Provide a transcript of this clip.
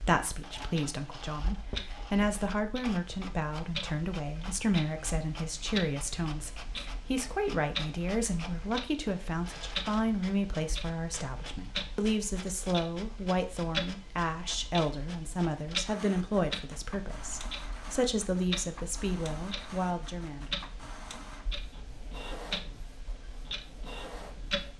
That speech pleased Uncle John, and as the hardware merchant bowed and turned away, Mr. Merrick said in his cheeriest tones, "He's quite right, my dears, and we're lucky to have found such a fine, roomy place for our establishment. The leaves of the sloe, whitethorn, ash, elder, and some others have been employed for this purpose, such as the leaves of the speedwell, wild germander."